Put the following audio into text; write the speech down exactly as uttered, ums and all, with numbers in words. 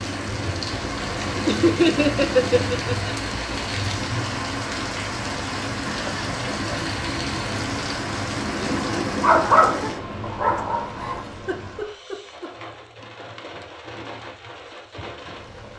(no speech)